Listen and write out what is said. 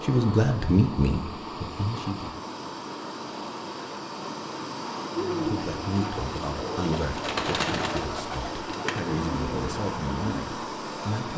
She was glad to meet me, but when she took that meat without hunger, what she did was to carry me away, assault me, and I